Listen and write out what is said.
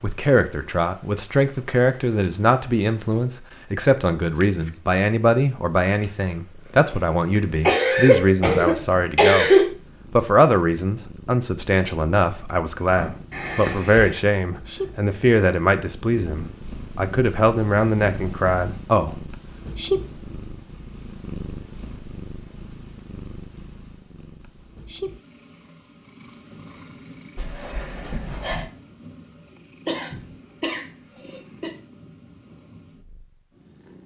with character, Trot, with strength of character that is not to be influenced, except on good reason, by anybody or by anything. That's what I want you to be. These reasons I was sorry to go. But for other reasons, unsubstantial enough, I was glad. But for very shame, and the fear that it might displease him, I could have held him round the neck and cried, "Oh." Sheep.